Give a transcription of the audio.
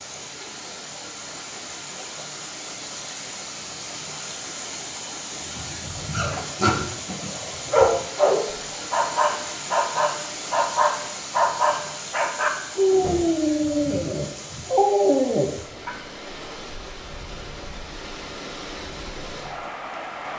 (no speech)